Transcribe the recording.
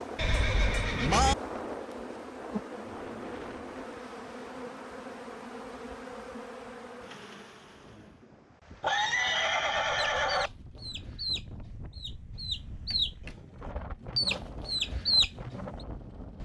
(no speech)